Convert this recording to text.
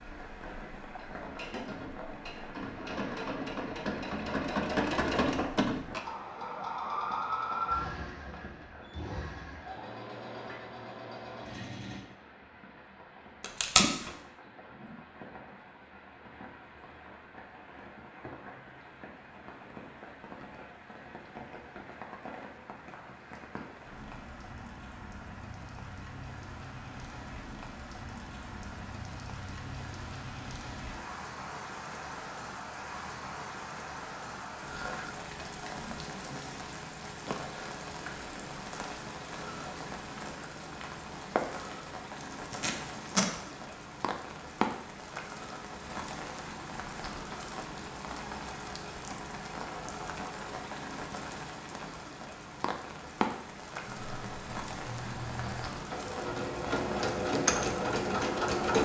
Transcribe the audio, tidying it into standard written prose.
(no speech)